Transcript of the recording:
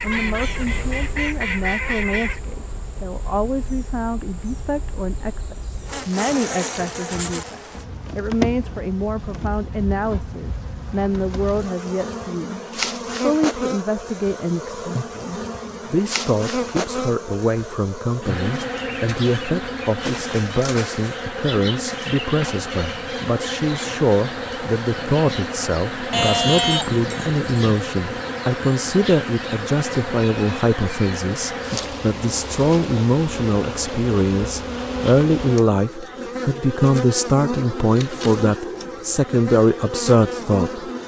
In the most enchanting of natural landscapes, there will always be found a defect or an excess, many excesses and defects. It remains for a more profound analysis than the world has yet seen, fully to investigate and explain. This thought keeps her away from company, and the effect of its embarrassing occurrence depresses her. But she is sure that the thought itself does not include any emotion. I consider it a justifiable hypothesis that this strong emotional experience early in life had become the starting point for that secondary absurd thought.